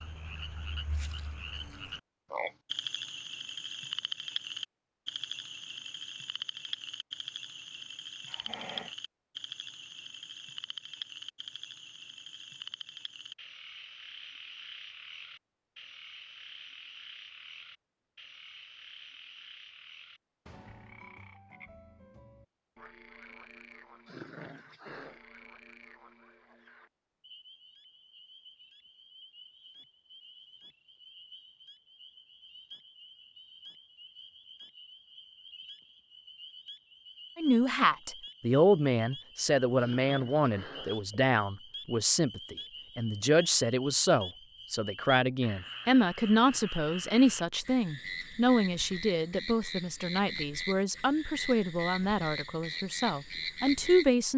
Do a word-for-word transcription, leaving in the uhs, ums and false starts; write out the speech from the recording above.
New hat. The old man said that what a man wanted that was down was sympathy, and the judge said it was so, so they cried again. Emma could not suppose any such thing, knowing as she did that both the Mister Knightleys were as unpersuadable on that article as herself, and two basins